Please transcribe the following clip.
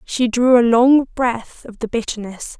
She drew a long breath of the bitterness